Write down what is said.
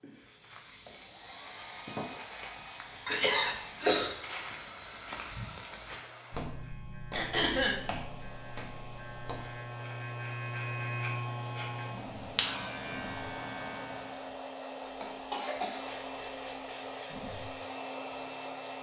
(no speech)